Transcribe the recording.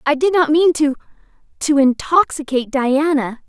I did not mean to intoxicate Diana.